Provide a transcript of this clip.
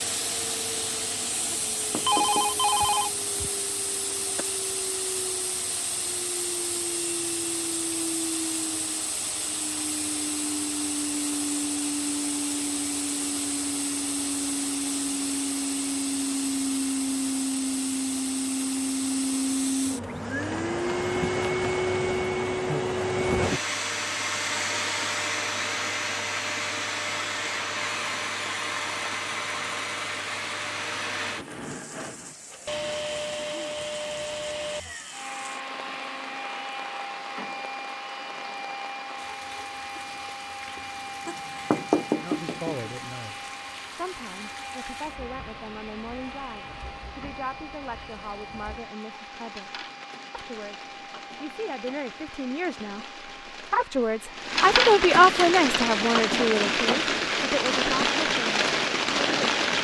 Sometimes, the professor went with them on their morning drive to be dropped at the lecture hall with Margaret and Mrs. Cabot. Afterwards, you see, I've been married 15 years now. Afterwards, I think it would be awfully nice to have one or two little kids, if it was a possible thing.